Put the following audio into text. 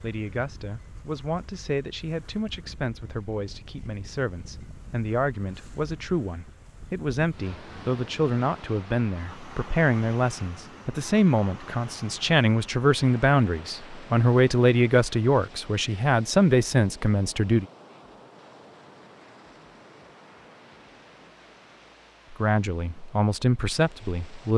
Lady Augusta was wont to say that she had too much expense with her boys to keep many servants, and the argument was a true one. It was empty, though the children ought to have been there, preparing their lessons. At the same moment Constance Channing was traversing the Boundaries, on her way to Lady Augusta Yorke's, where she had some days since commenced her duty. Gradually, almost imperceptibly,